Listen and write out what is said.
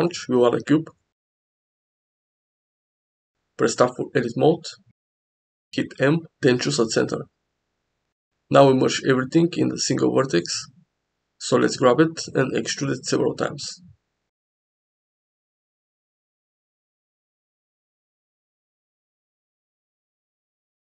vi voir la cube. Press tab for edit mode. Hit M, then choose at center. Now we merge everything in the single vertex. So let's grab it and extrude it several times.